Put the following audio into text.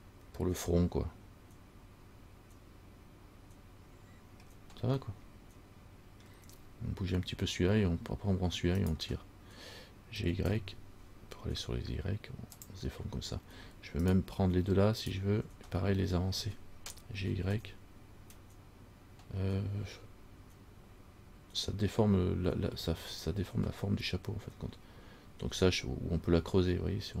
pour le front, quoi. Ça va, quoi. On bouge un petit peu celui-là et après on prend celui-là et on tire. GY pour aller sur les Y, on se déforme comme ça. Je peux même prendre les deux là si je veux. Pareil, les avancer. GY. Ça déforme ça déforme la forme du chapeau en fait. Donc ça, on peut la creuser, vous voyez, si